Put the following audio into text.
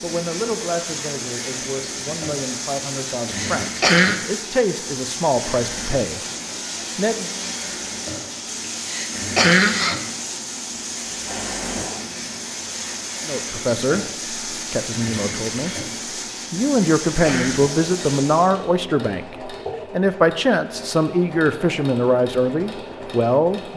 But when the little glass of vinegar is worth 1,500,000 francs, its taste is a small price to pay. Note, Professor, Captain Nemo told me, you and your companions will visit the Manar Oyster Bank, and if by chance some eager fisherman arrives early, well,